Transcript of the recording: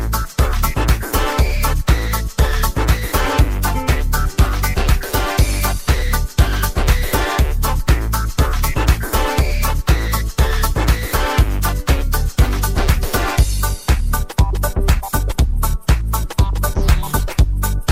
(no speech)